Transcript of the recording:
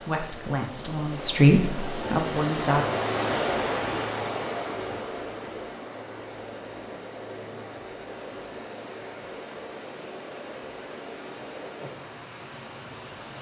West glanced along the street, up one side.